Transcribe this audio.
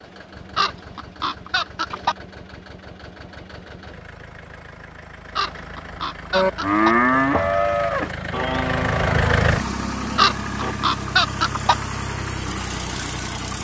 (no speech)